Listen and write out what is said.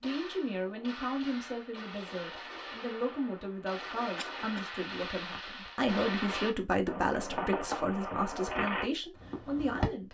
The engineer, when he found himself in the desert, in the locomotive without cars, understood what had happened. I heard he's here to buy the ballast bricks for his master's plantation on the island.